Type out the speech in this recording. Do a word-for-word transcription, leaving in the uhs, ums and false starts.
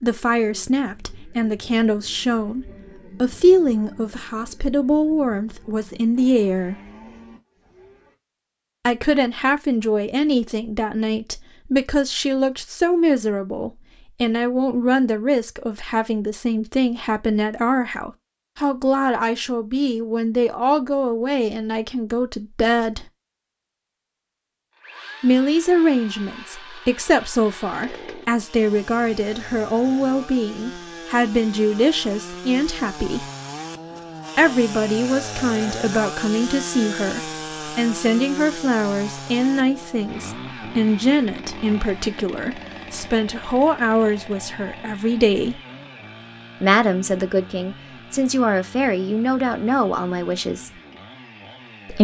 The fire snapped and the candles shone. A feeling of hospitable warmth was in the air. I couldn't half enjoy anything that night because she looked so miserable, and I won't run the risk of having the same thing happen at our house. How glad I shall be when they all go away and I can go to bed. Millie's arrangements, except so far as they regarded her own well-being, had been judicious and happy. Everybody was kind about coming to see her and sending her flowers and nice things, and Janet, in particular, spent whole hours with her every day. "Madam," said the good king, "since you are a fairy, you no doubt know all my wishes."